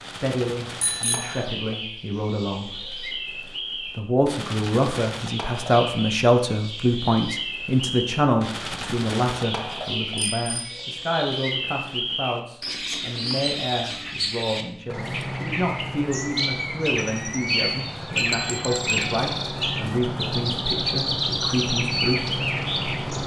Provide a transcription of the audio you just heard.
Steadily and intrepidly he rowed along. The water grew rougher as he passed out from the shelter of Blue Point into the channel between the latter and the Little Bear. The sky was overcast with clouds, and the May air was raw and chill. He did not feel even a thrill of enthusiasm when Natty halted his right and reached the Queen's picture with creaking through.